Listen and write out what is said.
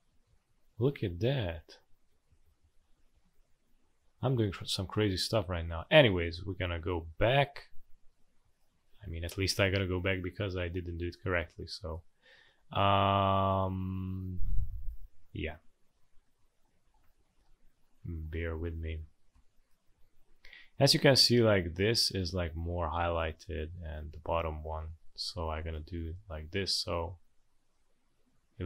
Look at that. I'm doing some crazy stuff right now. Anyways, we're gonna go back. I mean, at least I gotta go back because I didn't do it correctly. So, yeah. Bear with me. As you can see, like this is like more highlighted and the bottom one. So I'm gonna do like this. So